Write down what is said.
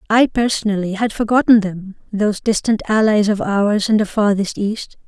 I personally had forgotten them, those distant allies of ours in the farthest east.